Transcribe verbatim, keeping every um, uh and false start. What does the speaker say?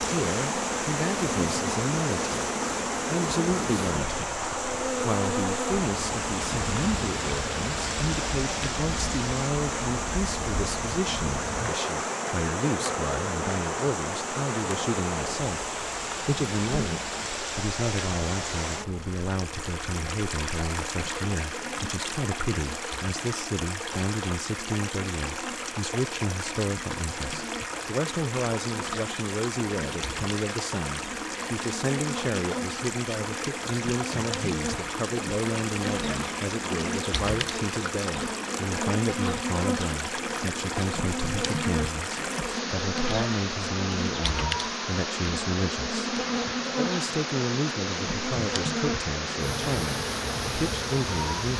Here, combativeness is a nullity, absolutely limited, while the fullness of the sentimental organs indicate at once the mild and peaceful disposition of the passion. I am loose, Squire, and by your orders, I'll do the shooting myself. Which of them won't? It is not at all likely that you will be allowed to go to New Haven during the first year, which is quite a pity, as this city, founded in sixteen thirty-eight, is rich in historical interest. The western horizon was flushing rosy red at the coming of the sun, whose descending chariot was hidden by the thick Indian summer haze that covered lowland and mountain, as it were, with a violet-tinted veil. You will find it not far away, that she comes from Topeka, Kansas, that her tall mate is named in order, and that she is religious. But mistaking the movement of the proprietor's coat-tails for a child, Pitch Indian